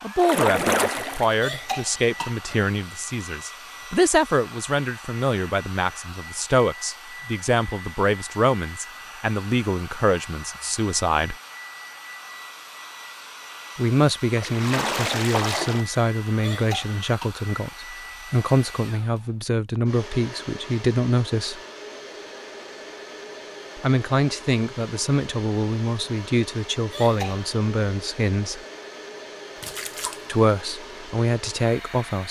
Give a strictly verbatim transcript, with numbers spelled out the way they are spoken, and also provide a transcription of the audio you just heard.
A bolder effort was required to escape from the tyranny of the Caesars. But this effort was rendered familiar by the maxims of the Stoics, the example of the bravest Romans, and the legal encouragements of suicide. We must be getting a much better view of the southern side of the main glacier than Shackleton got, and consequently have observed a number of peaks which he did not notice. I'm inclined to think that the summit trouble will be mostly due to the chill falling on sunburned skins. To worse, and we had to take off our